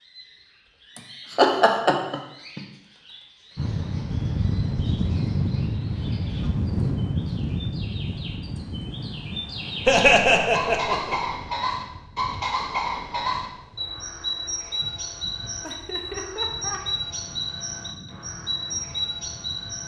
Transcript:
(no speech)